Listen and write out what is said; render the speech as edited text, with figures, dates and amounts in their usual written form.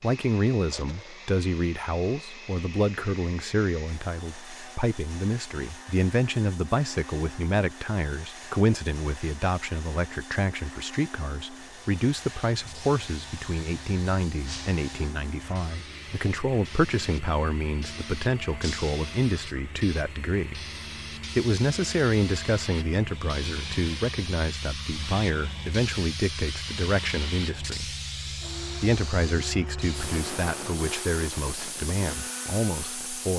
Liking realism, does he read Howells or the blood-curdling serial entitled Piping the Mystery? The invention of the bicycle with pneumatic tires, coincident with the adoption of electric traction for streetcars, reduced the price of horses between 1890 and 1895. The control of purchasing power means the potential control of industry to that degree. It was necessary in discussing the enterpriser to recognize that the buyer eventually dictates the direction of industry. The enterpriser seeks to produce that for which there is most demand, almost, or